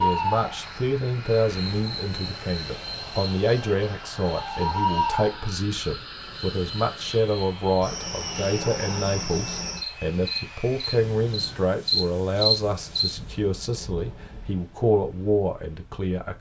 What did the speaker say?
has marched 13,000 men into the kingdom on the Adriatic side, and he will take possession with as much shadow of right of Gaeta and Naples, and if the poor king remonstrates or allows us to secure Sicily, he will call it war and declare a